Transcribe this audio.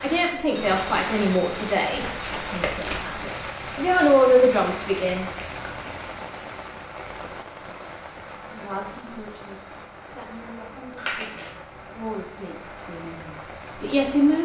I don't think they'll fight any more today. I'll go and order the drums to begin. All asleep, but yet they move.